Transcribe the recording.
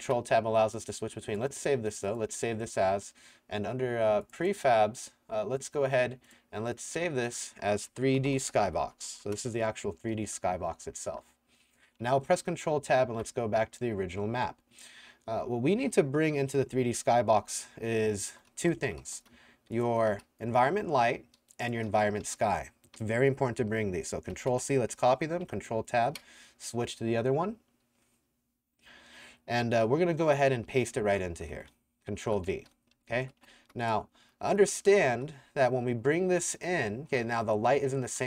Control tab allows us to switch between. Let's save this though. Let's save this as, and under prefabs, let's go ahead and let's save this as 3D Skybox. So this is the actual 3D Skybox itself. Now press Control tab and let's go back to the original map. What we need to bring into the 3D Skybox is two things: your environment light and your environment sky. It's very important to bring these. So Control C, let's copy them. Control tab, switch to the other one. And we're going to go ahead and paste it right into here. Control V. Okay. Now understand that when we bring this in, okay, now the light is in the same